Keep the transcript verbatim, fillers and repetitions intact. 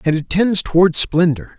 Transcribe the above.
and it tends toward splendor.